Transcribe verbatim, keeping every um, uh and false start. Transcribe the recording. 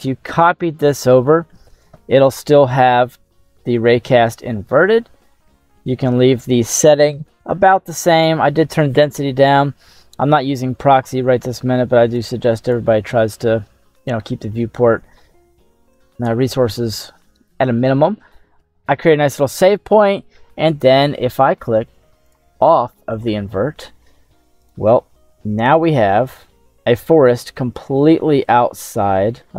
If you copied this over, it'll still have the raycast inverted. You can leave the setting about the same. I did turn density down. I'm not using proxy right this minute, but I do suggest everybody tries to, you know, keep the viewport uh, resources at a minimum. I create a nice little save point, and then if I click off of the invert, well, now we have a forest completely outside